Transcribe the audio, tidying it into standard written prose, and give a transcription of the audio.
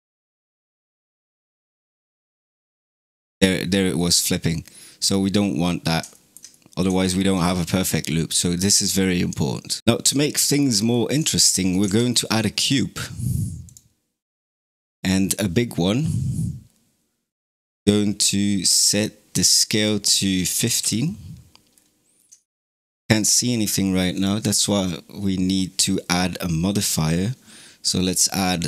There it was flipping. So we don't want that. Otherwise we don't have a perfect loop. So this is very important. Now to make things more interesting, we're going to add a cube. And a big one. Going to set the scale to 15. Can't see anything right now. That's why we need to add a modifier. So let's add